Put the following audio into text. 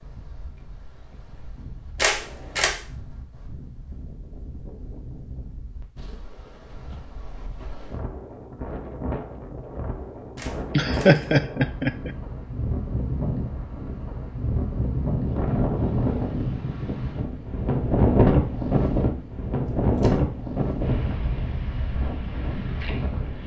(no speech)